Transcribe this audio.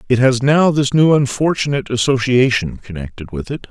It has now this new unfortunate association connected with it.